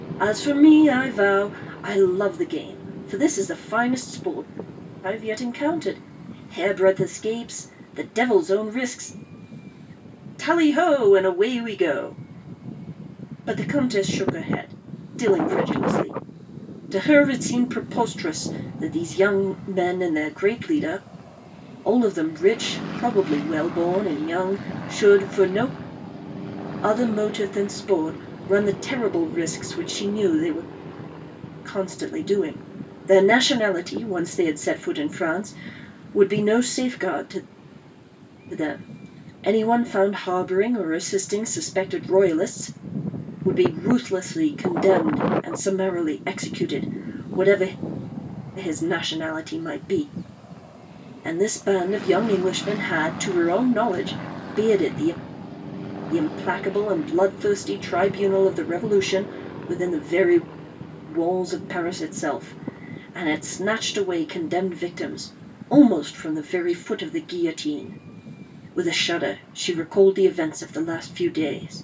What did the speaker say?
As for me, I vow, I love the game, for this is the finest sport I've yet encountered. Hairbreadth escapes, the devil's own risks. Tally-ho, and away we go. But the Countess shook her head, still incredulously. To her it seemed preposterous that these young men and their great leader, all of them rich, probably well-born and young, should, for no other motive than sport, run the terrible risks which she knew they were constantly doing. Their nationality, once they had set foot in France, would be no safeguard to them. Anyone found harboring or assisting suspected royalists would be ruthlessly condemned and summarily executed, whatever his nationality might be. And this band of young Englishmen had, to her own knowledge, bearded the implacable and bloodthirsty tribunal of the Revolution within the very walls of Paris itself, and had snatched away condemned victims, almost from the very foot of the guillotine. With a shudder, she recalled the events of the last few days.